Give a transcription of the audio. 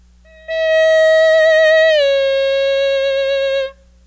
(no speech)